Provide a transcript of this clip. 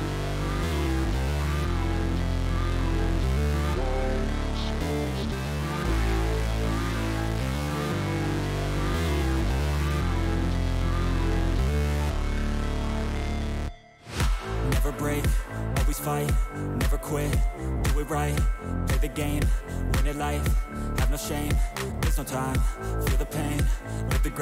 Never break, always fight, never quit, do it right, play the game, win it life, have no shame, there's no time, feel the pain, live the